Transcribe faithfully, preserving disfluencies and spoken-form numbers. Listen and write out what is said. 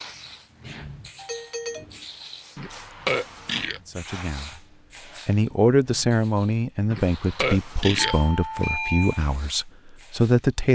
Such again. And he ordered the ceremony and the banquet to be postponed for a few hours, so that the tailor